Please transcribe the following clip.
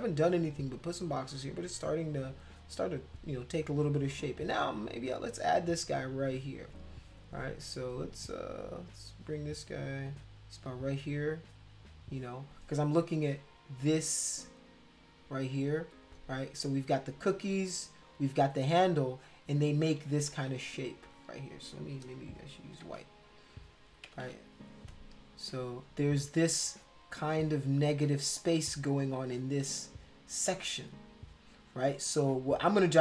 I haven't done anything but put some boxes here, but it's starting to you know, take a little bit of shape. And now maybe let's add this guy right here. All right, so let's bring this guy about right here, you know, because I'm looking at this right here. All right, so we've got the cookies, we've got the handle, and they make this kind of shape right here. So maybe I should use white. All right, so there's this kind of negative space going on in this section, right? So what I'm gonna